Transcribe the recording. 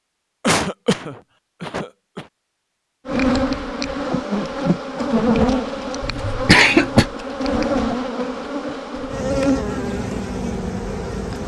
(no speech)